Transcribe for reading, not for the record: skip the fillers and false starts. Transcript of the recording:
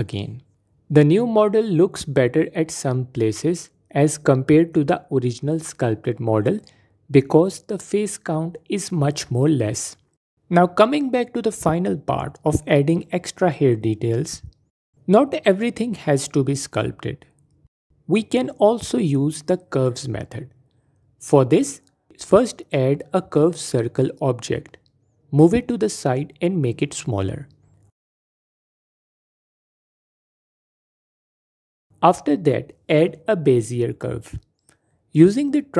again. The new model looks better at some places as compared to the original sculpted model because the face count is much more less. Now coming back to the final part of adding extra hair details, not everything has to be sculpted. We can also use the curves method. For this, first add a curved circle object. Move it to the side and make it smaller. After that, add a Bezier curve. Using the